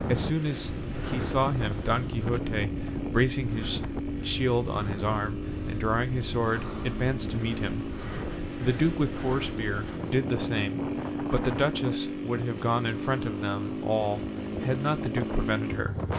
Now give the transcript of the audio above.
As soon as he saw him Don Quixote, bracing his shield on his arm, and drawing his sword, advanced to meet him. The duke with boar spear did the same, but the duchess would have gone in front of them all had not the duke prevented her.